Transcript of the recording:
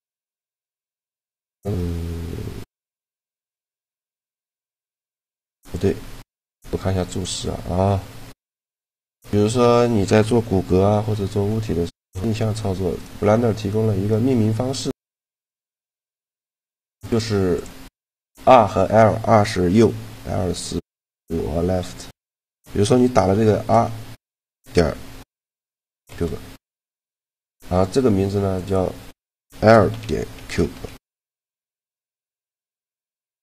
不对，我看一下注释啊。比如说你在做骨骼啊，或者做物体的定向操作 ，Blender 提供了一个命名方式，就是 R 和 L，R 是右 ，L 是左 left。比如说你打了这个 R 点cube， 然后这个名字呢叫 L 点 cube。